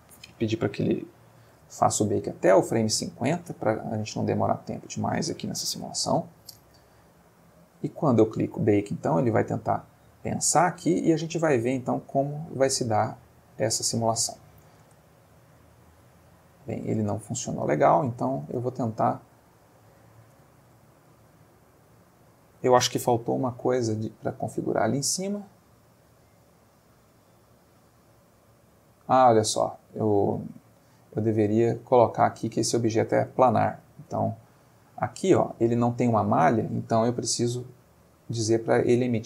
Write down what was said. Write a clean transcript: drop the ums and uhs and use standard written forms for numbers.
pedir para que ele faça o bake até o frame 50, para a gente não demorar tempo demais aqui nessa simulação. E quando eu clico bake, então, ele vai tentar pensar aqui e a gente vai ver então como vai se dar essa simulação. Bem, ele não funcionou legal, então eu vou tentar... Eu acho que faltou uma coisa para configurar ali em cima. Ah, olha só, eu deveria colocar aqui que esse objeto é planar. Então, aqui ó, ele não tem uma malha, então eu preciso dizer para ele emitir